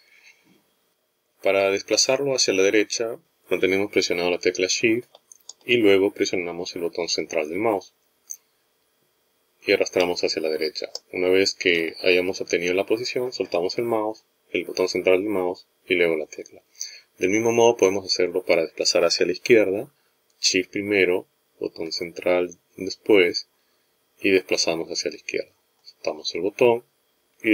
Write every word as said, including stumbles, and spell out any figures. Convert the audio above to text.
Para desplazarlo hacia la derecha, mantenemos presionado la tecla Shift y luego presionamos el botón central del mouse y arrastramos hacia la derecha. Una vez que hayamos obtenido la posición, soltamos el mouse, el botón central del mouse y luego la tecla. Del mismo modo podemos hacerlo para desplazar hacia la izquierda, Shift primero, botón central después y desplazamos hacia la izquierda. Soltamos el botón